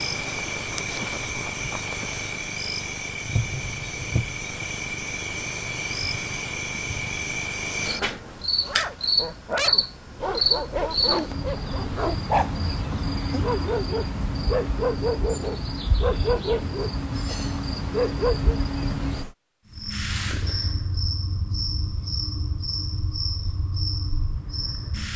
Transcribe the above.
(no speech)